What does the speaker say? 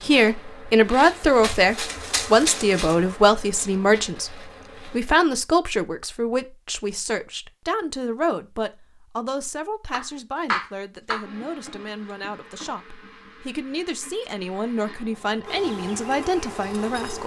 Here, in a broad thoroughfare, once the abode of wealthy city merchants, we found the sculpture works for which we searched, down to the road, but although several passers-by declared that they had noticed a man run out of the shop, he could neither see anyone nor could he find any means of identifying the rascal.